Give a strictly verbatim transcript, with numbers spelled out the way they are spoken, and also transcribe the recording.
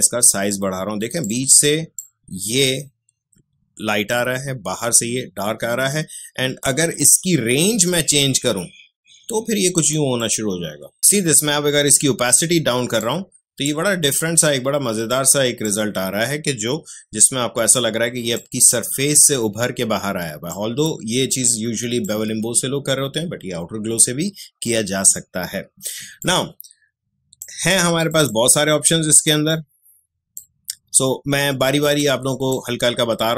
इसका साइज बढ़ा रहा हूं। देखें बीच से ये लाइट आ रहा है, बाहर से ये डार्क आ रहा है, एंड अगर इसकी रेंज मैं चेंज करूं तो फिर ये कुछ यूं होना शुरू हो जाएगा। सी दिस, मैं अब अगर इसकी ओपेसिटी डाउन कर रहा हूं तो ये बड़ा डिफरेंट सा, एक बड़ा मजेदार सा एक रिजल्ट आ रहा है कि जो जिसमें आपको ऐसा लग रहा है कि ये आपकी सरफेस से उभर के बाहर आया हुआ है। ऑल्दो ये चीज यूजुअली बेवल एम्बोस से लोग कर रहे होते हैं, बट ये आउटर ग्लो से भी किया जा सकता है। नाउ है हमारे पास बहुत सारे ऑप्शंस इसके अंदर, सो so, मैं बारी बारी आप लोगों को हल्का हल्का बता रहा हूं।